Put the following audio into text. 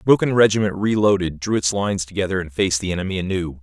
Vulcan Regiment Reloaded drew its lines together and faced the enemy anew.